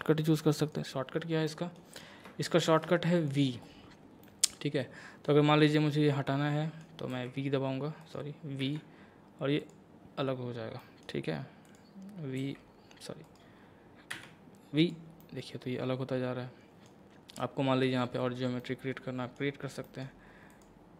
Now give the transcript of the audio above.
Shortcut choose कर सकते हैं। शॉर्टकट क्या है इसका शॉर्टकट है V, ठीक है। तो अगर मान लीजिए मुझे ये हटाना है तो मैं V दबाऊँगा, V, और ये अलग हो जाएगा, ठीक है। V देखिए तो ये अलग होता जा रहा है। आपको मान लीजिए यहाँ पे और ज्योमेट्री क्रिएट करना, आप क्रिएट कर सकते हैं।